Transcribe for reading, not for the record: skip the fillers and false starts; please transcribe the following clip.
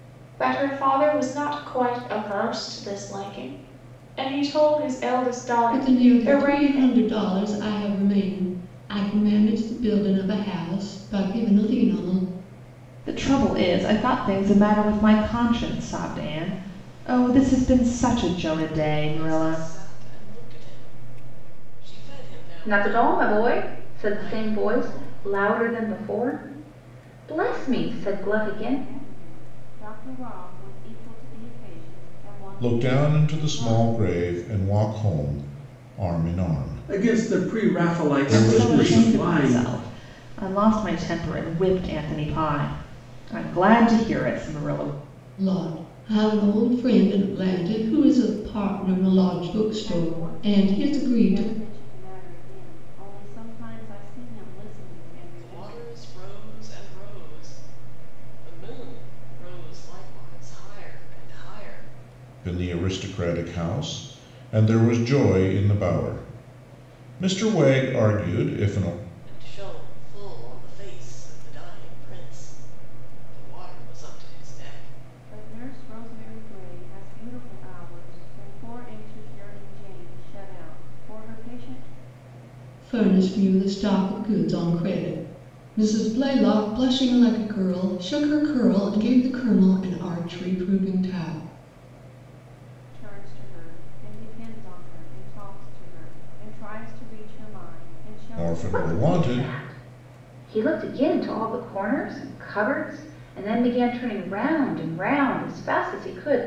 But her father was not quite averse to this liking, and he told his eldest daughter with the nearly $300 I have remaining, I can manage the building of a house by giving a lien on them. The trouble is, I've got things the matter with my conscience, sobbed Anne. Oh, this has been such a Jonah day, Marilla. Not at all, my boy, said the same voice, louder than before. Bless me, said Gluck again. Look down into the small grave and walk home, arm in arm. Against the pre-Raphaelite sweetness of wine. I lost my temper and whipped Anthony Pye. I'm glad to hear it, said Marilla. Lord, I have an old friend in Atlanta who is a partner in a large bookstore, and he has agreed to... in the aristocratic house, and there was joy in the bower. Mr. Wegg argued if an shone full on the face of the dying prince. The water was up to his neck. But Nurse Rosemary Gray has beautiful hours when poor anxious yearning Jane is shut out for her patient. Furnished me with a stock of goods on credit. Mrs. Blaylock, blushing like a girl, shook her curl and gave the colonel an archery proving towel. Orphan were wanted. He looked again into all the corners and cupboards, and then began turning round and round as fast as he could.